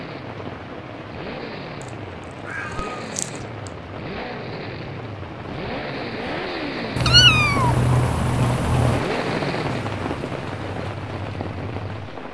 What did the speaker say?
(no speech)